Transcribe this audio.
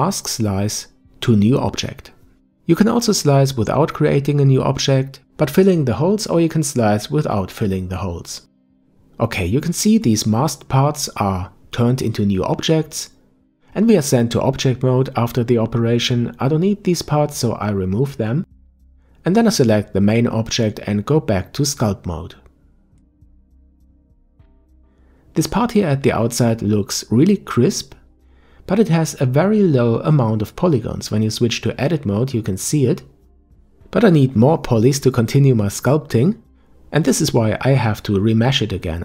Ask Slice to New Object. You can also slice without creating a new object, but filling the holes, or you can slice without filling the holes. Okay, you can see these masked parts are turned into new objects, and we are sent to object mode after the operation. I don't need these parts, so I remove them. And then I select the main object and go back to sculpt mode. This part here at the outside looks really crisp, but it has a very low amount of polygons. When you switch to edit mode, you can see it. But I need more polys to continue my sculpting, and this is why I have to remesh it again.